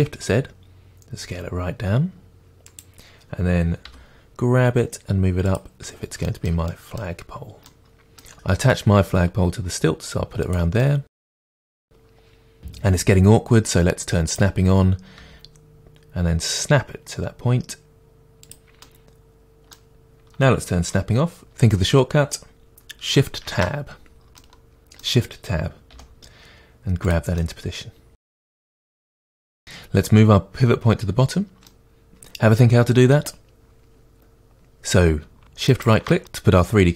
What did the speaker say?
Shift Z to scale it right down, and then grab it and move it up as if it's going to be my flagpole. I attach my flagpole to the stilt, so I'll put it around there. And it's getting awkward, so let's turn snapping on and then snap it to that point. Now let's turn snapping off. Think of the shortcut, Shift Tab, and grab that into position. Let's move our pivot point to the bottom. Have a think how to do that. So, Shift right click to put our 3D